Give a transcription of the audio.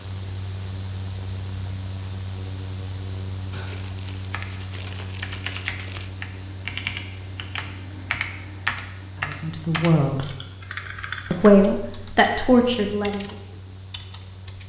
Into the world. The whale that tortured Lenny.